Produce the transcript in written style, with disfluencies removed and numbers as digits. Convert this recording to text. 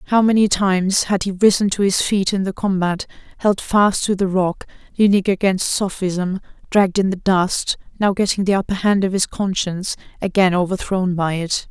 How many times had he risen to his feet in the combat, held fast to the rock, leaning against sophism, dragged in the dust, now getting the upper hand of his conscience, again overthrown by it.